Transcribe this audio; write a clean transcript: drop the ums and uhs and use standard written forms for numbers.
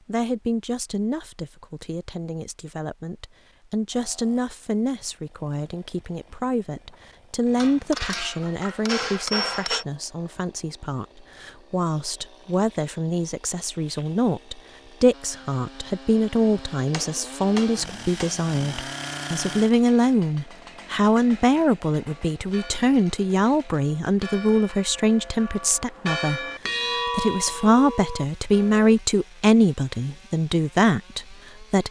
There had been just enough difficulty attending its development, and just enough finesse required in keeping it private to lend the passion and ever-increasing freshness on Fancy's part, whilst, whether from these accessories or not, Dick's heart had been at all times as fond as could be desired, as of living alone. How unbearable it would be to return to Yalbury under the rule of her strange-tempered stepmother, that it was far better to be married to anybody than do that